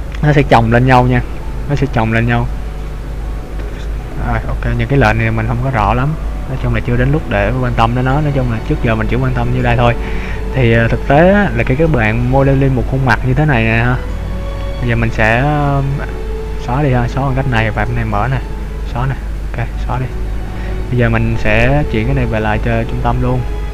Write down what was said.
nó sẽ chồng lên nhau nha, nó sẽ chồng lên nhau. Rồi ok, những cái lệnh này mình không có rõ lắm, nói chung là chưa đến lúc để quan tâm đến nó, nói chung là trước giờ mình chỉ quan tâm như đây thôi. Thì thực tế là các bạn model lên một khuôn mặt như thế này nè ha. Bây giờ mình sẽ xóa đi ha, xóa bằng cách này và cái này mở nè, xóa nè, ok xóa đi. Bây giờ mình sẽ chuyển cái này về lại cho trung tâm luôn.